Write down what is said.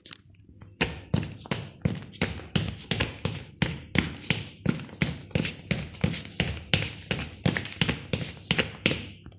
(no speech)